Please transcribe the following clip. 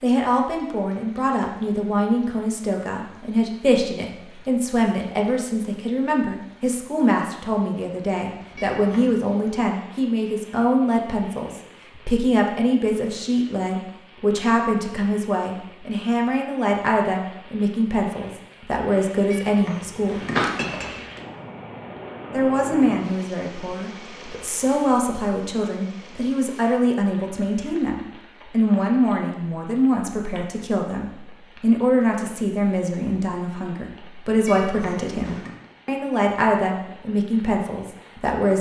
They had all been born and brought up near the winding Conestoga and had fished in it and swam in it ever since they could remember. His schoolmaster told me the other day that when he was only 10, he made his own lead pencils, picking up any bits of sheet lead which happened to come his way, and hammering the lead out of them and making pencils that were as good as any in the school. There was a man who was very poor, but so well supplied with children that he was utterly unable to maintain them, and one morning more than once prepared to kill them, in order not to see their misery and dying of hunger. But his wife prevented him, hammering the lead out of them and making pencils that were as